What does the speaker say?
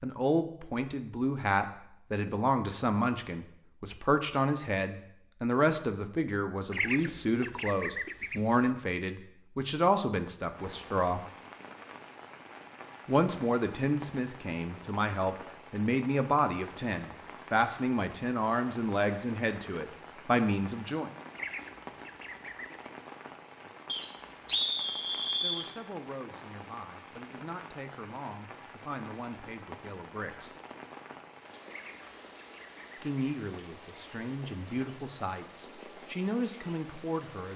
An old pointed blue hat that had belonged to some Munchkin was perched on his head, and the rest of the figure was a blue suit of clothes, worn and faded, which had also been stuffed with straw. Once more the tinsmith came to my help and made me a body of 10, fastening my 10 arms and legs and head to it by means of joints. There were several roads nearby, but it did not take her long to find the one paved with yellow bricks. Looking eagerly at the strange and beautiful sights, she noticed coming toward her